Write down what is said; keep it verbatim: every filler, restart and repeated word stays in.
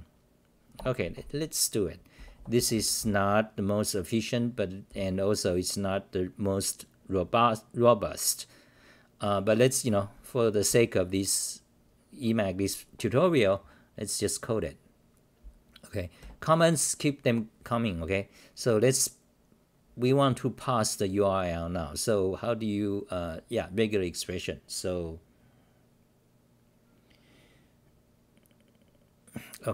Okay, let's do it. This is not the most efficient, but and also it's not the most robust. robust. Uh, but let's, you know, for the sake of this E M A C, this tutorial, let's just code it. Okay, comments, keep them coming. Okay, so let's, we want to pass the U R L now. So how do you, uh, yeah, regular expression. So,